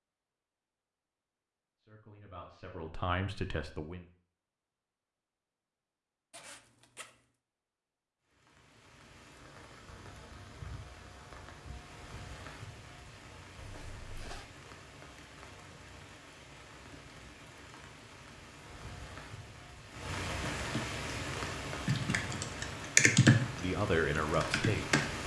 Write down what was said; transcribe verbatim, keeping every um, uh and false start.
Circling about several times to test the wind. The other in a rough state.